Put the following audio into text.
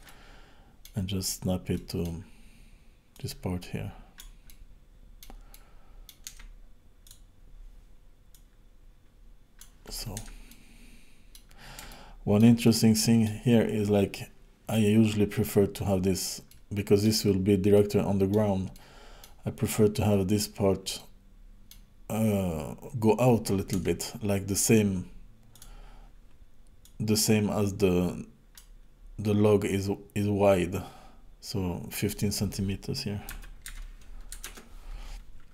and just snap it to this part here. So one interesting thing here is, like, I usually prefer to have this, because this will be directly on the ground. I prefer to have this part go out a little bit, like the same as the log is wide, so 15 centimeters here.